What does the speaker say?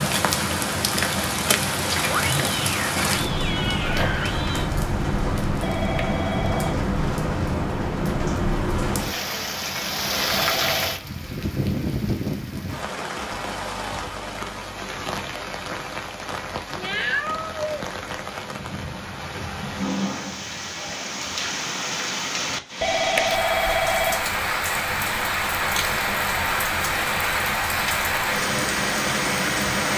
(no speech)